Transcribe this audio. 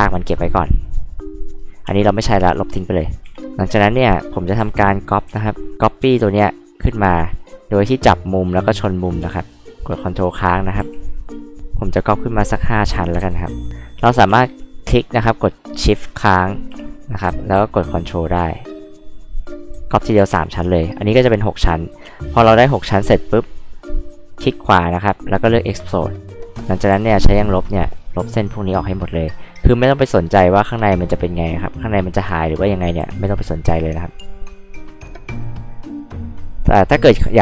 ากมันเก็บไว้ก่อนอันนี้เราไม่ใช้ละลบทิ้งไปเลยหลังจากนั้นเนี่ยผมจะทำการก๊อปนะครับ copy ตัวเนี้ยขึ้นมาโดยที่จับมุมแล้วก็ชนมุมนะครับกด Ctrl ค้างนะครับผมจะก๊อปขึ้นมาสัก5ชั้นแล้วกันครับเราสามารถคลิกนะครับกด Shift ค้างนะครับแล้วก็กด Ctrl ได้ก๊อปทีเดียว3ชั้นเลยอันนี้ก็จะเป็น6ชั้นพอเราได้6ชั้นเสร็จปุ๊บคลิกขวานะครับแล้วก็เลือก Export หลังจากนั้นเนี่ยใช้ยางลบเนี่ยลบเส้นพวกนี้ออกให้หมดเลยคือไม่ต้องไปสนใจว่าข้างในมันจะเป็นไงครับข้างในมันจะหายหรือว่ายังไงเนี่ยไม่ต้องไปสนใจเลยนะครับแต่ถ้าเกิด